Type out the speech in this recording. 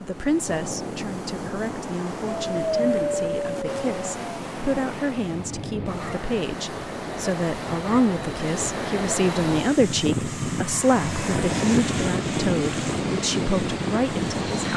The princess, trying to correct the unfortunate tendency of the kiss, put out her hands to keep off the page, so that, along with the kiss, he received on the other cheek a slap with the huge black toad, which she poked right into his eye.